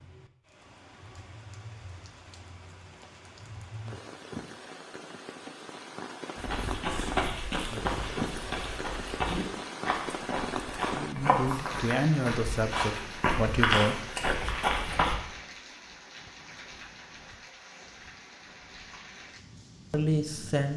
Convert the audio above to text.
Then you have to subject what you want. Send